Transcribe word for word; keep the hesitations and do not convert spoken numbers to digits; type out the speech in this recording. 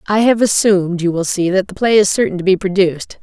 I have assumed you will see that the play is certain to be produced.